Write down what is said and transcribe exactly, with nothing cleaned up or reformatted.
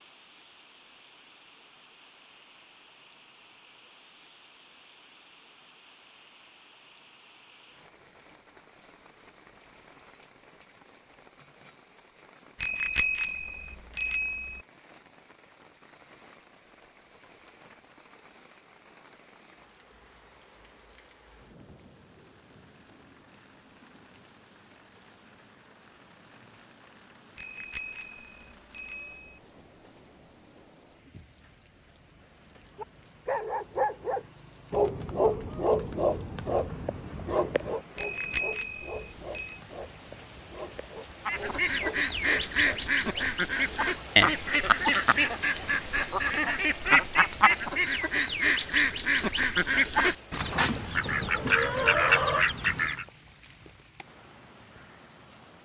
(no speech)